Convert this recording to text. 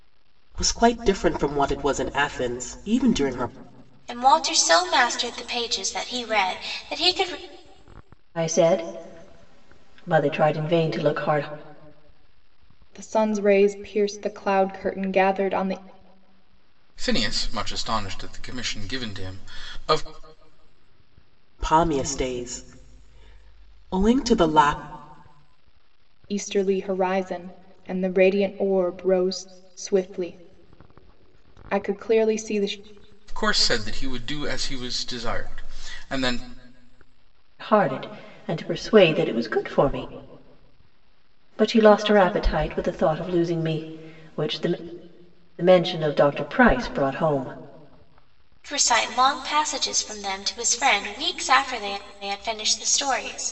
was quite different from what it was in Athens, even during her. And Walter so mastered the pages that he read that he could I said, but they tried in vain to look hard. The sun's rays pierced the cloud curtain gathered on the... Phineas, much astonished at the commission given to him, of palmiest days, owing to the lack easterly horizon, and the radiant orb rose swiftly. I could clearly see the of course said that he would do as he was desired, and then hearted, and to persuade that it was good for me. But she lost her appetite with the thought of losing me, which the mention of Dr. Price brought home. Recite long passages from them to his friend weeks after they had finished the stories.